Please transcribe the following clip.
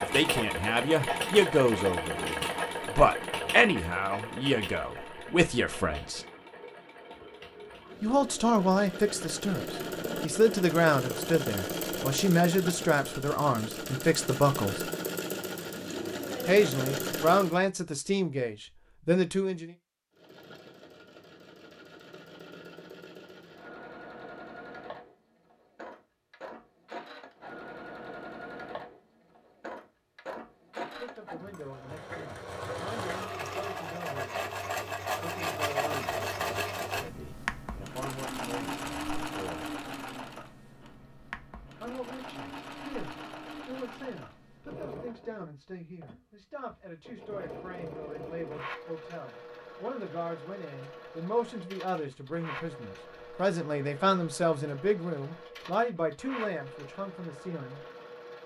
If they can't have you, you goes over there. But anyhow, you go. With your friends. You hold Star while I fix the stirrups. He slid to the ground and stood there, while she measured the straps with her arms and fixed the buckles. Occasionally, Brown glanced at the steam gauge. Then the two engineers... picked up the window on the next room. Put those things down and stay here. They stopped at a 2-story frame building labeled Hotel. One of the guards went in, then motioned to the others to bring the prisoners. Presently, they found themselves in a big room, lighted by 2 lamps which hung from the ceiling.